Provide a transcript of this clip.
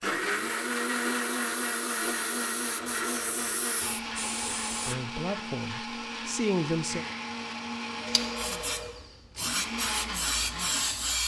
Platform, seeing themselves.